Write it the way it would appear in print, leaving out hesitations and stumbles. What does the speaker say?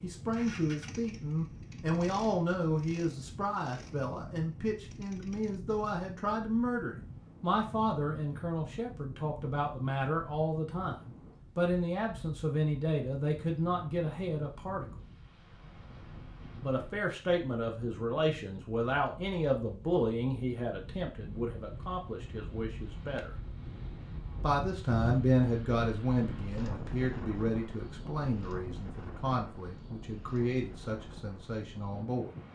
He sprang to his feet, and we all know he is a spry fella, and pitched into me as though I had tried to murder him. My father and Colonel Shepard talked about the matter all the time, but in the absence of any data, they could not get ahead a particle. But a fair statement of his relations without any of the bullying he had attempted would have accomplished his wishes better. By this time, Ben had got his wind again and appeared to be ready to explain the reason for the conflict which had created such a sensation on board.